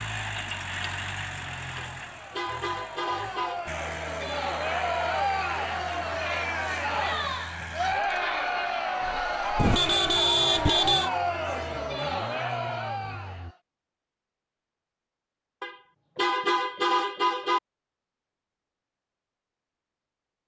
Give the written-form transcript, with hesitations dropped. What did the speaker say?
(no speech)